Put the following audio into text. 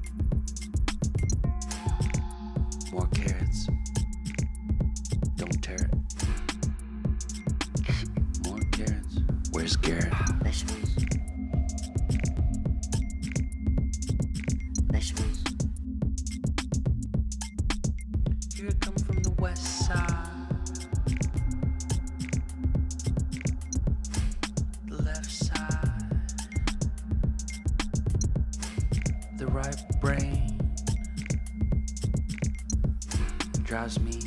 More carrots. Don't tear it. More carrots. Where's Garrett? Vegetables. Vegetables. Here I come from the west side. The left side. The right brain drives me